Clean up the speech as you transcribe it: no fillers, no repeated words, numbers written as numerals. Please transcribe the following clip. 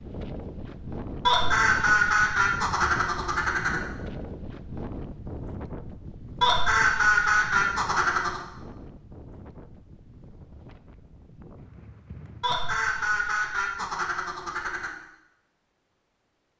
(no speech)